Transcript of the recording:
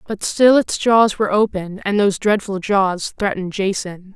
But still its jaws were open, and those dreadful jaws threatened Jason.